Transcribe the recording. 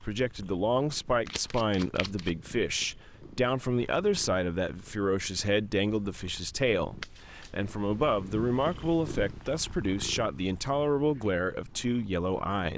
projected the long spiked spine of the big fish. Down from the other side of that ferocious head dangled the fish's tail. And from above, the remarkable effect thus produced shot the intolerable glare of 2 yellow eyes.